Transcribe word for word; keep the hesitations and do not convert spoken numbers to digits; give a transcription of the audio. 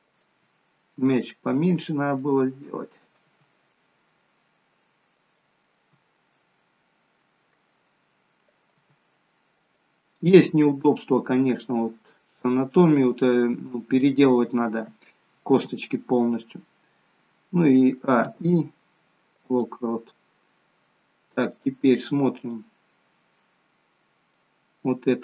Меч поменьше надо было сделать. Есть неудобство, конечно, вот с анатомией, вот, ну, переделывать надо косточки полностью. Ну и, а, и локаут. Так, теперь смотрим вот это.